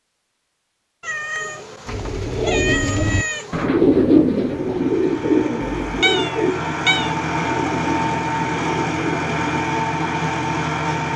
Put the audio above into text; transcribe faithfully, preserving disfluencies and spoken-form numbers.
(no speech)